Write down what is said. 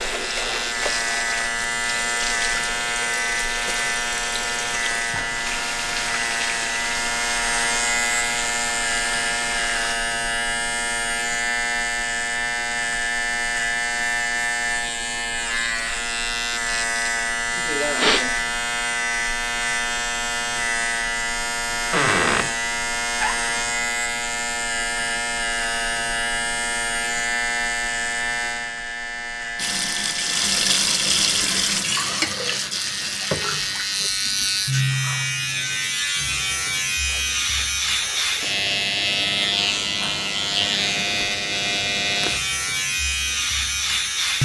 (no speech)